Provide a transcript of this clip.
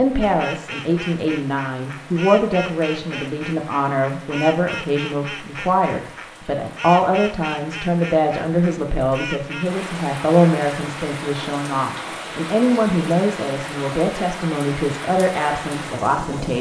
In Paris in 1889, he wore the decoration of the Legion of Honor whenever occasion was required, but at all other times turned the badge under his lapel because he hated to have fellow Americans think he was showing off. And anyone who knows Edison will bear testimony to his utter absence of ostentation.